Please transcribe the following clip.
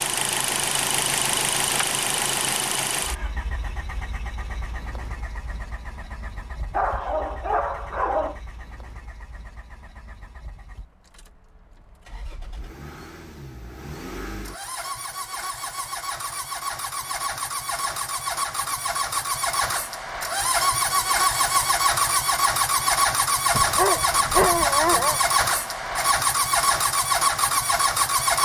(no speech)